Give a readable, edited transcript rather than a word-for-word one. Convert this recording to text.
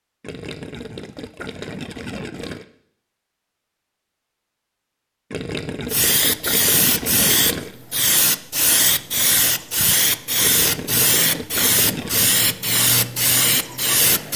(no speech)